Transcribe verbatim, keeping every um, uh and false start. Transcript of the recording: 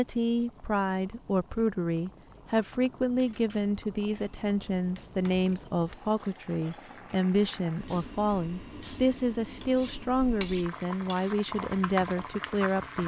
Vanity, pride, or prudery have frequently given to these attentions the names of coquetry, ambition, or folly. This is a still stronger reason why we should endeavor to clear up these